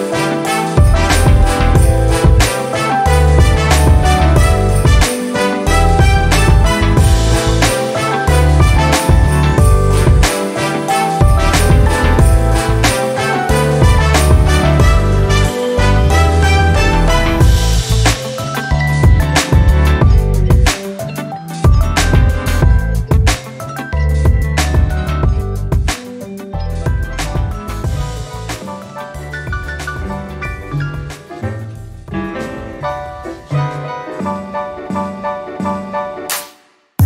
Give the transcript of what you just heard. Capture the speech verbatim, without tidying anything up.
(no speech)